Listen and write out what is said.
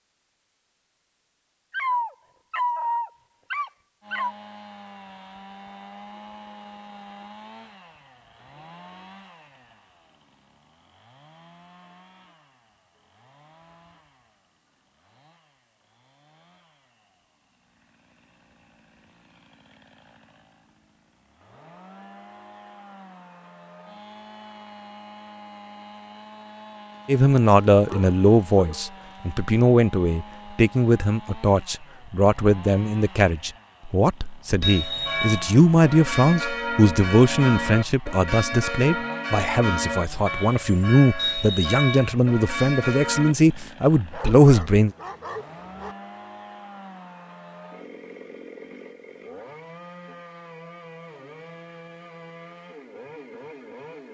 Gave him an order in a low voice, and Peppino went away, taking with him a torch brought with them in the carriage. "What?" said he. "Is it you, my dear Franz, whose devotion and friendship are thus displayed? By heavens, if I thought one of you knew that the young gentleman was a friend of His Excellency, I would blow his brains."